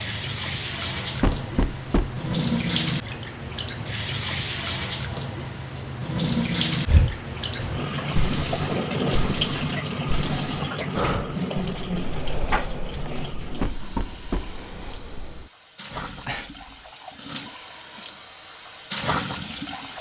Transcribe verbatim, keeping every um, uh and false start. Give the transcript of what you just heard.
(no speech)